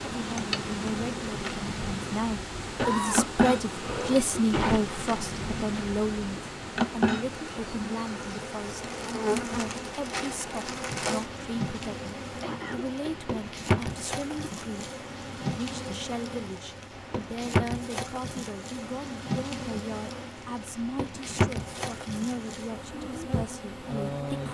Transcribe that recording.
Now it is a spread of glistening old frost upon the lowlands, and a little open land in the forest, where every spot not tree protected. We were late when, after swimming the creek, we reached the Shell village, and there learned that the party were gone yard by yard, adds mighty strokes got nearer direction to his pursuit, and a thick